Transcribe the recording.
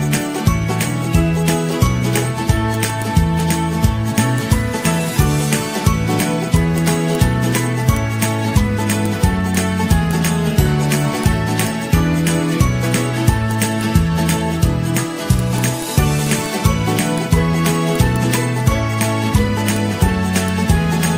(no speech)